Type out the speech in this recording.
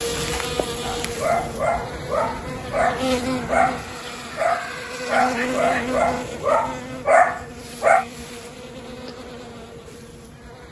(no speech)